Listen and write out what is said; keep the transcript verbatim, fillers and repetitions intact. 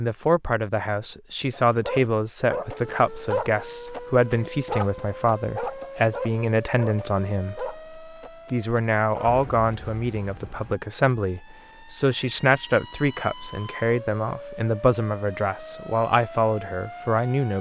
In the forepart of the house she saw the tables set with the cups of guests who had been feasting with my father, as being in attendance on him. These were now all gone to a meeting of the public assembly, so she snatched up three cups and carried them off in the bosom of her dress, while I followed her, for I knew no